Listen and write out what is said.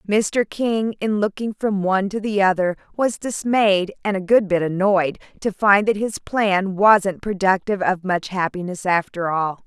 Mr. King, in looking from one to the other, was dismayed and a good bit annoyed to find that his plan wasn't productive of much happiness after all.